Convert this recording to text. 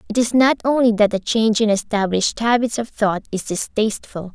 It is not only that a change in established habits of thought is distasteful,